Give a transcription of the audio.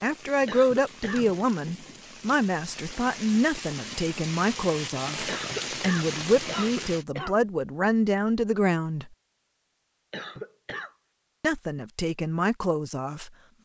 After I growed up to be a woman, my master thought nothing of taking my clothes off, and would whip me till the blood would run down to the ground. Nothing of taking my clothes off.